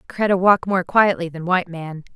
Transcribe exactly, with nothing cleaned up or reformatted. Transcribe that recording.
Creta walk more quietly than white man.